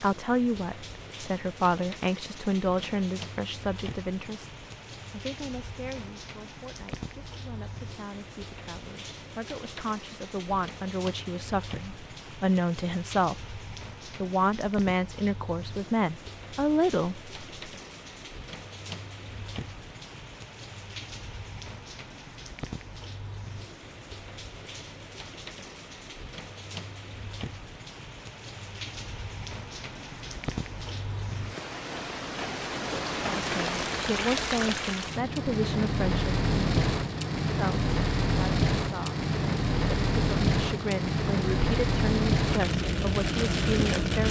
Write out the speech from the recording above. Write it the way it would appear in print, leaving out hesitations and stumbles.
"I'll tell you what," said her father, anxious to indulge her in this fresh subject of interest, "I think I must spare you for a fortnight just to run up to town and see the travellers." Margaret was conscious of the want under which he was suffering, unknown to himself, the want of a man's intercourse with men. "A little." Satisfied, she at once fell into the most natural position of friendship between them, felt, rather than saw, that Mr. Brooklyn was chagrined by the repeated turnings of what he was feeling as fair